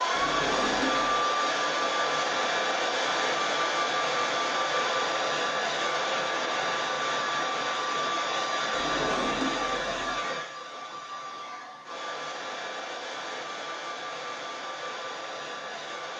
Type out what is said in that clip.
(no speech)